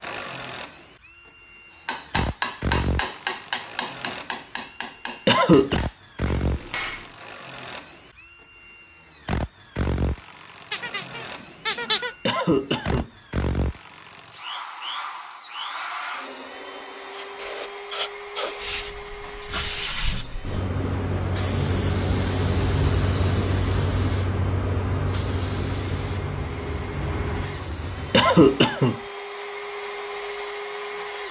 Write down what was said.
(no speech)